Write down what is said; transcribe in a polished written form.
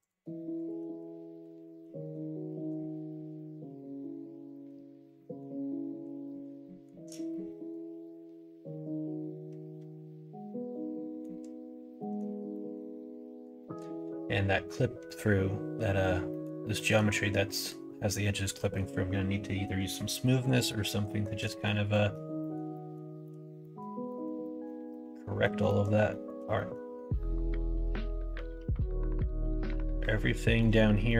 And that clip through, that this geometry that's has the edges clipping through, I'm going to need to either use some smoothness or something to just kind of correct all of that. All right. Everything down here